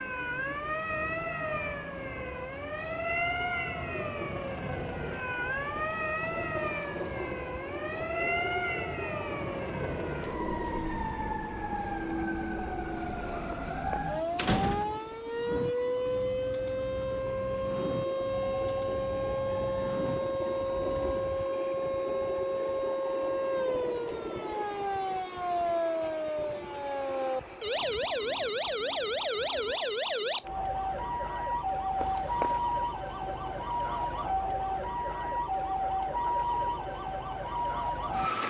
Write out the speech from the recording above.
(no speech)